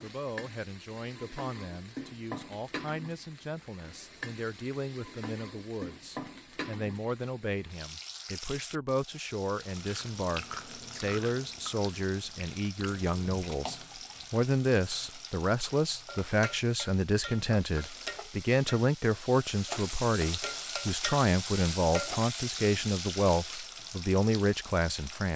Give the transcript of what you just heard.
Gerbaud had enjoined upon them to use all kindness and gentleness in their dealing with the men of the woods, and they more than obeyed him. They pushed their boats ashore and disembarked, sailors, soldiers, and eager young nobles. More than this, the restless, the factious, and the discontented began to link their fortunes to a party whose triumph would involve confiscation of the wealth of the only rich class in France.